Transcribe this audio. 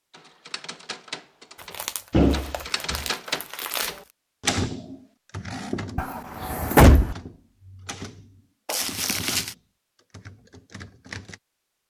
(no speech)